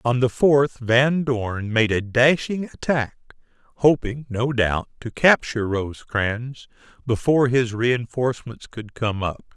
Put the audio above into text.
On the 4th, Van Dorn made a dashing attack, hoping, no doubt, to capture Rosecrans before his reinforcements could come up.